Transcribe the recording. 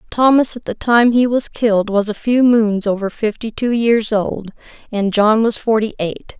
Thomas, at the time he was killed, was a few moons over 52 years old, and John was 48.